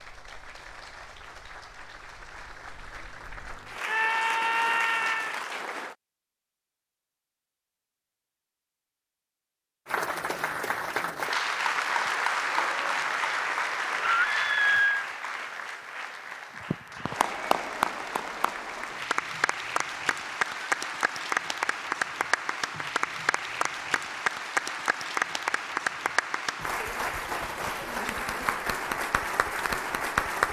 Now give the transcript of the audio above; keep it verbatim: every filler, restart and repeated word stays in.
(no speech)